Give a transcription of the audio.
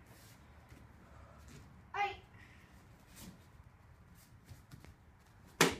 (no speech)